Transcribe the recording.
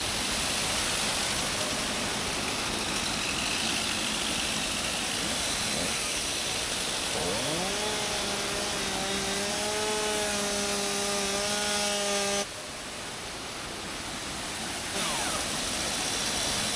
(no speech)